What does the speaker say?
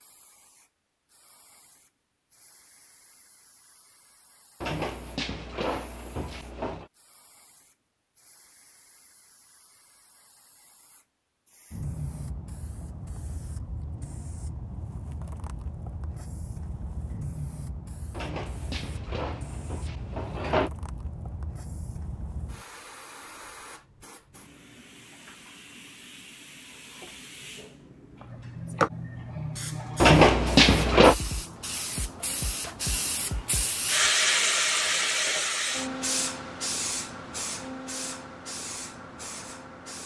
(no speech)